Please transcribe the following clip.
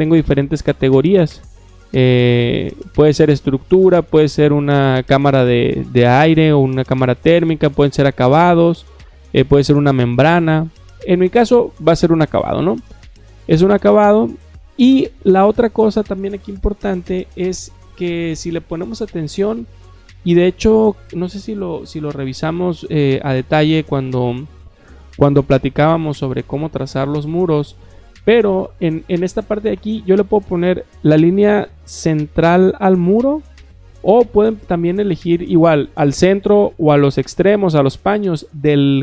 tengo diferentes categorías. Puede ser estructura, puede ser una cámara de aire o una cámara térmica, pueden ser acabados, puede ser una membrana. En mi caso va a ser un acabado, ¿no? Es un acabado. Y la otra cosa también aquí importante es que si le ponemos atención, y de hecho no sé si lo revisamos a detalle cuando platicábamos sobre cómo trazar los muros, pero en esta parte de aquí yo le puedo poner la línea central al muro, o pueden también elegir igual al centro o a los extremos, a los paños del